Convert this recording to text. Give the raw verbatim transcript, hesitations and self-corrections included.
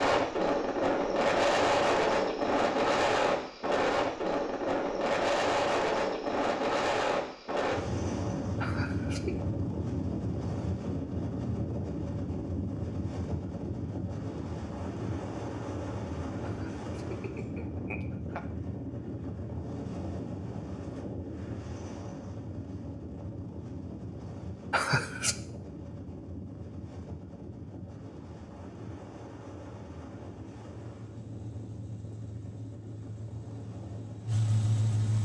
(no speech)